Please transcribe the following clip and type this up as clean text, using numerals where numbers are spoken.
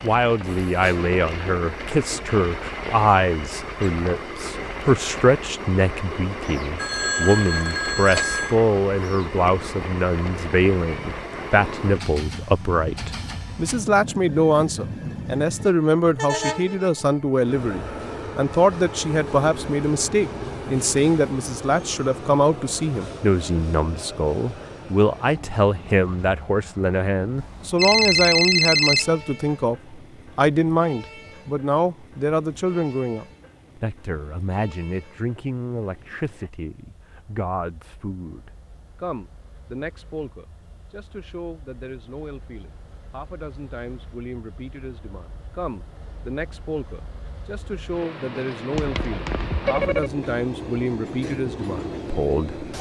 Wildly I lay on her, kissed her eyes, her lips, her stretched neck beating, woman breasts full and her blouse of nuns veiling, fat nipples upright. Mrs. Latch made no answer, and Esther remembered how she hated her son to wear livery, and thought that she had perhaps made a mistake in saying that Mrs. Latch should have come out to see him. Nosy numbskull, will I tell him that horse Lenehan? So long as I only had myself to think of, I didn't mind, but now there are the children growing up. Nectar, imagine it drinking electricity, God's food. Come, the next polka, just to show that there is no ill feeling. 6 times William repeated his demand. Come, the next polka, just to show that there is no ill feeling. 6 times William repeated his demand. Hold.